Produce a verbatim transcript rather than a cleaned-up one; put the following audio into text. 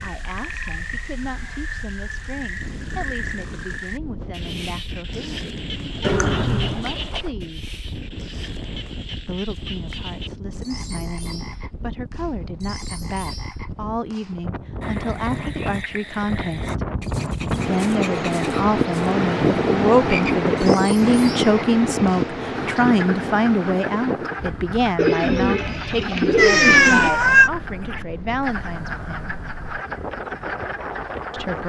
I asked him if he could not teach them this spring, at least make a beginning with them in natural history. He was much pleased. The little Queen of Hearts listened smilingly, but her color did not come back all evening until after the archery contest. Then there had been an awful moment of groping through the blinding, choking smoke, trying to find a way out. It began by Malcolm taking his brother aside, offering to trade valentines with him. Her